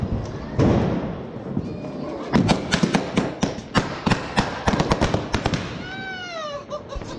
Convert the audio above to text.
(no speech)